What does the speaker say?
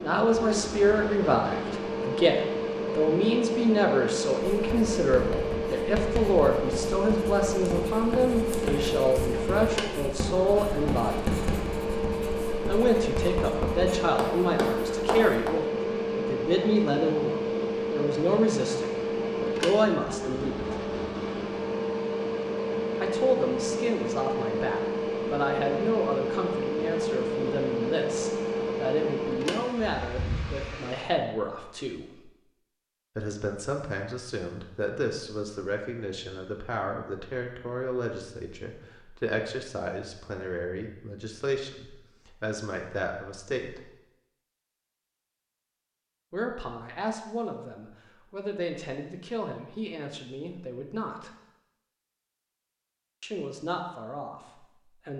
Now is my spirit revived. Again, though means be never so inconsiderable, that if the Lord bestow his blessings upon them, they shall refresh both soul and body. I went to take up a dead child in my arms to carry it with me, but they bid me let him alone. There was no resisting, but go I must indeed. I told them the skin was off my back, but I had no other comforting answer from them than this, that it would be no matter if my head were off too. It has been sometimes assumed that this was the recognition of the power of the territorial legislature to exercise plenary legislation, as might that of a state. Whereupon I asked one of them whether they intended to kill him. He answered me they would not. The question was not far off, and